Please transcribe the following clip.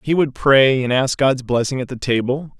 He would pray and ask God's blessing at the table,